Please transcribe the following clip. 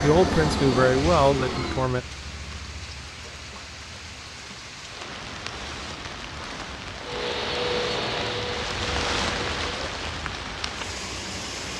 The old prince knew very well that the torment